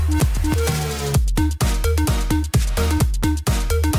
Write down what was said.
(no speech)